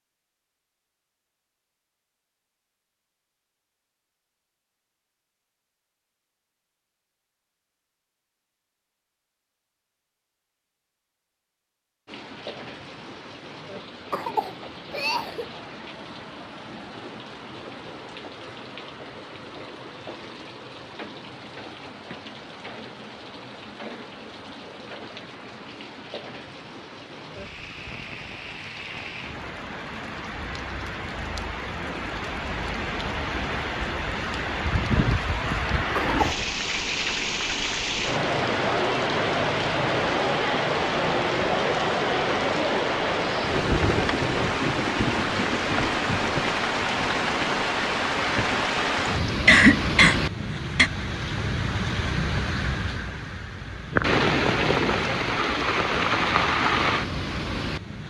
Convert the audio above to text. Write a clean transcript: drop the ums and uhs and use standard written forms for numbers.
(no speech)